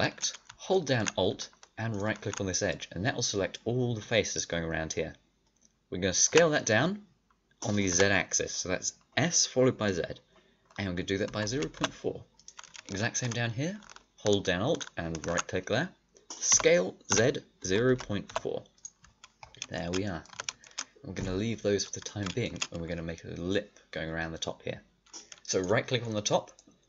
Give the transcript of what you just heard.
select, hold down Alt and right click on this edge, and that will select all the faces going around here. We're going to scale that down on the Z axis, so that's S followed by Z, and we're going to do that by 0.4. Exact same down here, hold down Alt and right click there, scale Z 0.4. There we are. We're going to leave those for the time being, and we're going to make a lip going around the top here. So right click on the top,